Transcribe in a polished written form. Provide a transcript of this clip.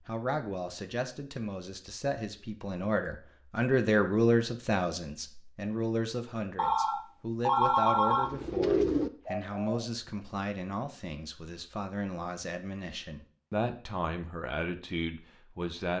how Raguel suggested to Moses to set his people in order, under their rulers of thousands and rulers of hundreds, who lived without order before, and how Moses complied in all things with his father-in-law's admonition. That time her attitude was that